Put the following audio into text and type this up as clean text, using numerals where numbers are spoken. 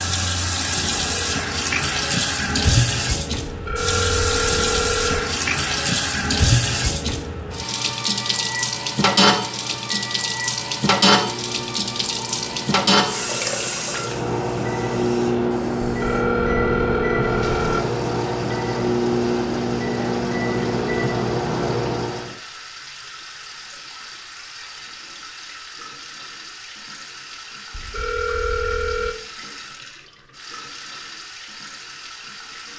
(no speech)